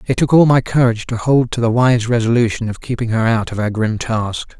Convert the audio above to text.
It took all my courage to hold to the wise resolution of keeping her out of our grim task.